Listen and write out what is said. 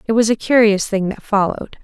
It was a curious thing that followed.